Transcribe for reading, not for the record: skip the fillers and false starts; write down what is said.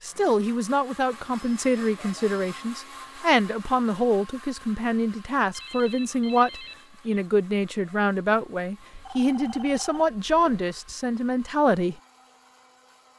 Still, he was not without compensatory considerations, and, upon the whole, took his companion to task for evincing what, in a good-natured roundabout way, he hinted to be a somewhat jaundiced sentimentality.